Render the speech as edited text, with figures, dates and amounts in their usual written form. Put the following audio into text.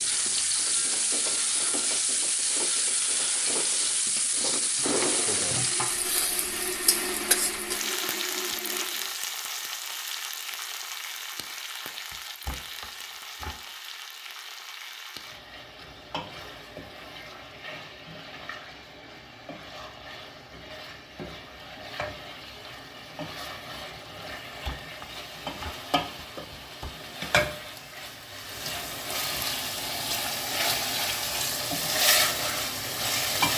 (no speech)